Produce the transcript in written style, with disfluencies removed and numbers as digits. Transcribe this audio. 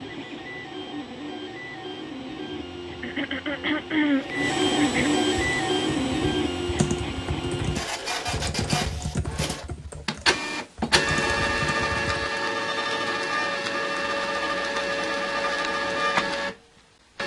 (no speech)